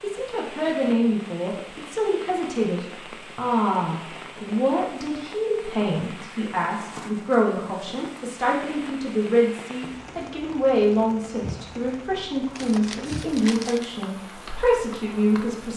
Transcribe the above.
He seemed to have heard the name before, but still he hesitated. Ah, what did he paint? He asked, with growing caution. The stifling heat of the Red Sea had given way long since to the refreshing coolness of the Indian Ocean. Persecute me with this